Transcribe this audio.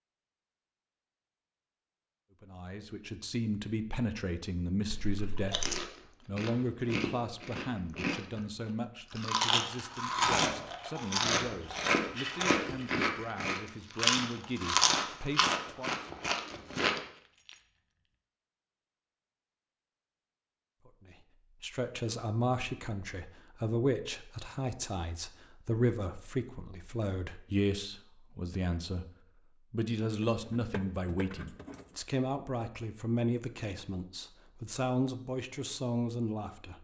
Open eyes which had seemed to be penetrating the mysteries of death. No longer could he clasp the hand which had done so much to make his existence just. Suddenly he rose, lifted his hand to his brow as if his brain were giddy, paced twice. Putney stretches a marshy country over which, at high tides, the river frequently flowed. "Yes," was the answer, "but it has lost nothing by waiting." It came out brightly from many of the casements, with sounds of boisterous songs and laughter.